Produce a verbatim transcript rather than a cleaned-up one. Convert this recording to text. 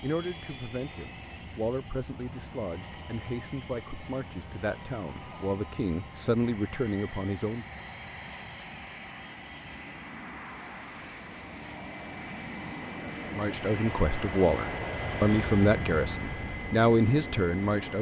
In order to prevent him, Waller presently dislodged, and hastened by quick marches to that town, while the King, suddenly returning upon his own marched out in quest of Waller. Army from that garrison now in his turn marched out